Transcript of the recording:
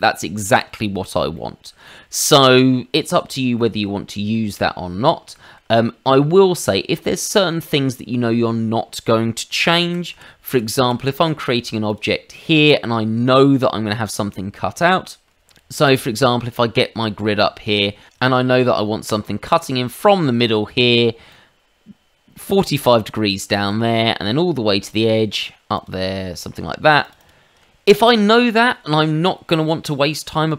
That's exactly what I want. So it's up to you whether you want to use that or not. I will say, if there's certain things that you know you're not going to change, for example, if I'm creating an object here and I know that I'm going to have something cut out, so for example, if I get my grid up here and I know that I want something cutting in from the middle here, 45 degrees down there, and then all the way to the edge, up there, something like that. If I know that, and I'm not going to want to waste time